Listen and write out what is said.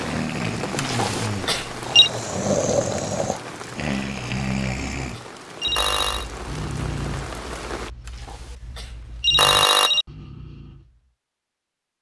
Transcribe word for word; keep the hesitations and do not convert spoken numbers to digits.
(no speech)